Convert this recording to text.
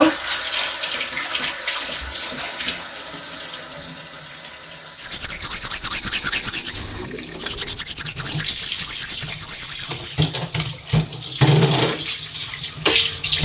(no speech)